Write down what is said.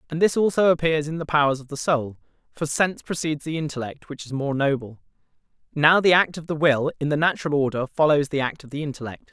And this also appears in the powers of the soul, for sense precedes the intellect, which is more noble. Now the act of the will, in the natural order, follows the act of the intellect.